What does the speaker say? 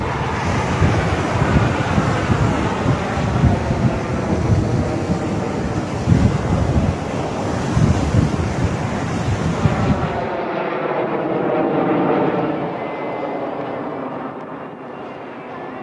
(no speech)